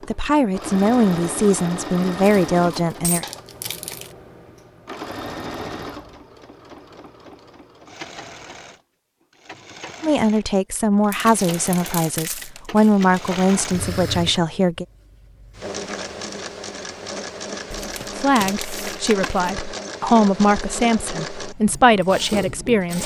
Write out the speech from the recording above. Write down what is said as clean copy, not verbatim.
The pirates, knowing these seasons, will be very diligent in their... ...may undertake some more hazardous enterprises, one remarkable instance of which I shall here give. Flag, she replied, home of Martha Sampson, in spite of what she had experienced.